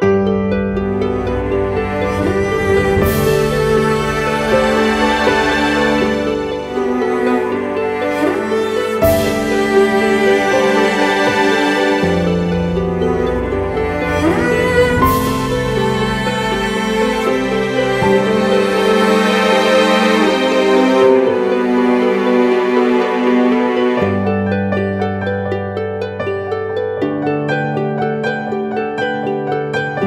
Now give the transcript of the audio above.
(no speech)